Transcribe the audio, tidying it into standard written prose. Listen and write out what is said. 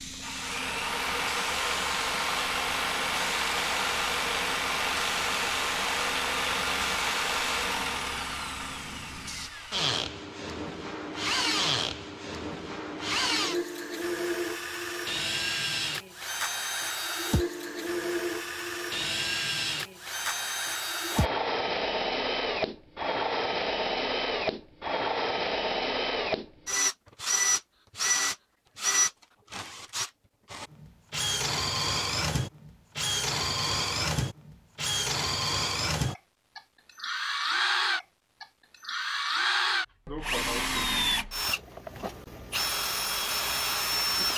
(no speech)